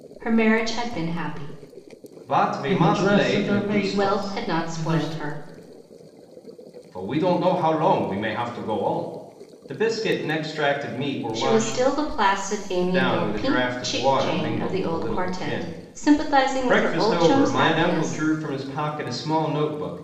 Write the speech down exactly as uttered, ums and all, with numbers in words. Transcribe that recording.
Her marriage had been happy. But we must later be... Wealth had not spoiled her. For we don't know how long we may have to go on. The biscuit and extracted meat were She was still the placid, amiable, pink-cheeked Jane of the old quartet, sympathizing with her old chum's happiness. Breakfast over, my uncle drew from his pocket a small notebook.